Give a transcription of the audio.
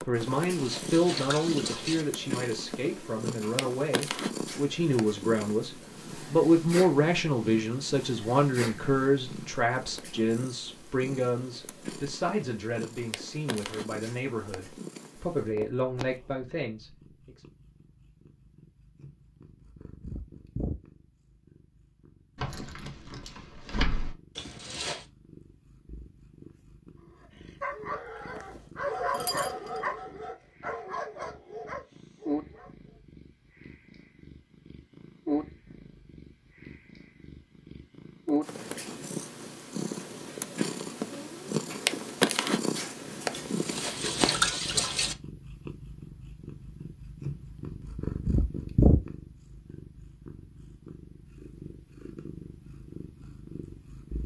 for his mind was filled not only with the fear that she might escape from him and run away, which he knew was groundless, but with more rational visions such as wandering curs, traps, gins, spring guns, besides a dread of being seen with her by the neighborhood. Probably at long leg both ends.